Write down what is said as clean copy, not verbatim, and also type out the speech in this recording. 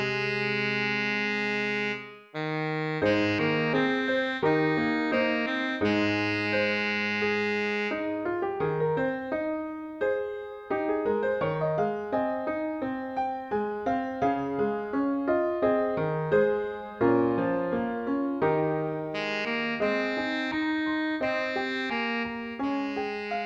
(no speech)